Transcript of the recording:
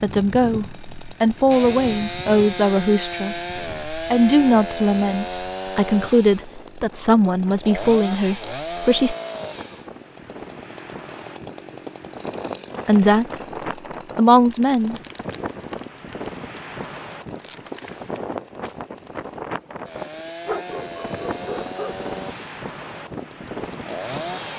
Let them go, and fall away, O Zarathustra, and do not lament." I concluded that someone must be fooling her, for she and that amongst men